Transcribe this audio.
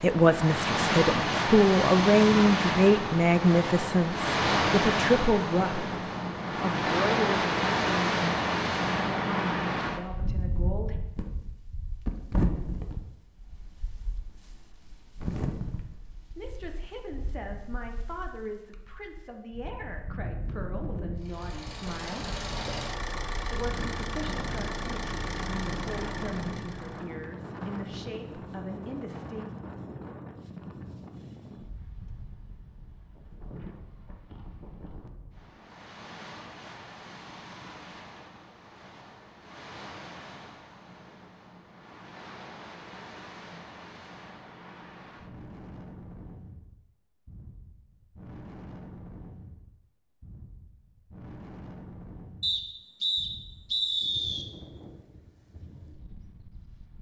It was Mistress Higgins, who, arrayed in great magnificence, with a triple ruff of broidered velvet and a gold "Mistress Higgins says my father is the Prince of the Air," cried Pearl, with a naughty smile. It was with sufficient proximity to bring the whole sermon to her ears, in the shape of an indistinct